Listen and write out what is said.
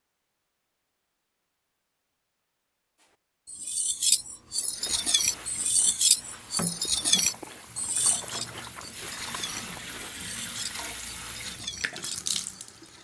(no speech)